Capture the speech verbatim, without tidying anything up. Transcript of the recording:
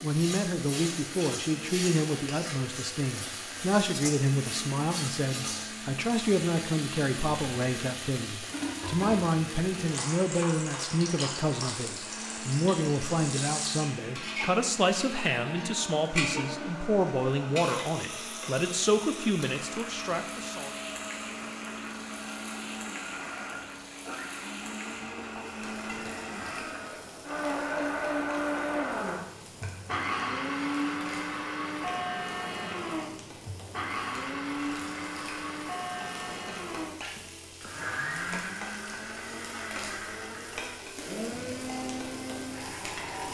When he met her the week before, she had treated him with the utmost esteem. Now she greeted him with a smile and said, "I trust you have not come to carry Papa away in captivity. To my mind, Pennington is no better than that sneak of a cousin of his. Morgan will find it out someday." Cut a slice of ham into small pieces and pour boiling water on it. Let it soak a few minutes to extract the salt.